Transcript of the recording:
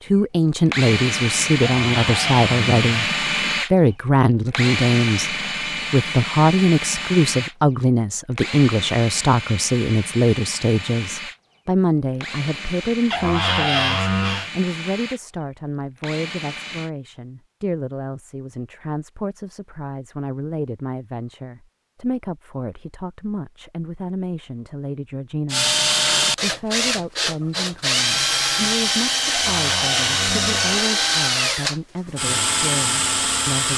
Two ancient ladies were seated on the other side already. Very grand-looking dames, with the haughty and exclusive ugliness of the English aristocracy in its later stages. By Monday, I had papered and finished the rings, and was ready to start on my voyage of exploration. Dear little Elsie was in transports of surprise when I related my adventure. To make up for it, he talked much and with animation to Lady Georgina. We ferreted out friends and claims, and were as much surprised by them as people always are by inevitable experience. Love